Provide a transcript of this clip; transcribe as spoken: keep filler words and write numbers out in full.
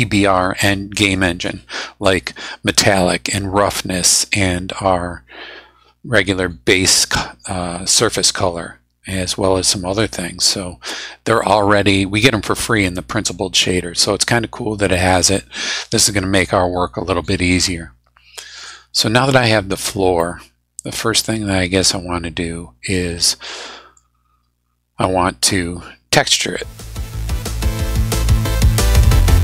B R and game engine, like metallic and roughness and our regular base uh, surface color, as well as some other things. So they're already, we get them for free in the Principled shader. So it's kind of cool that it has it. This is going to make our work a little bit easier. So now that I have the floor, the first thing that I guess I want to do is I want to texture it.